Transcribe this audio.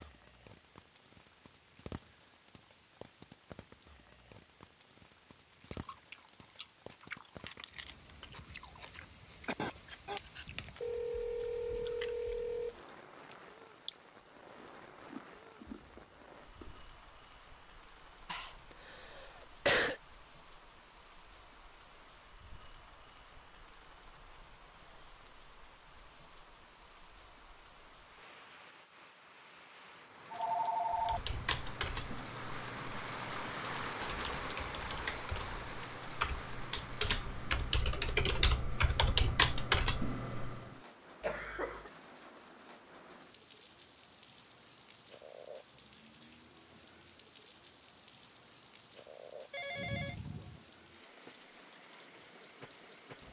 (no speech)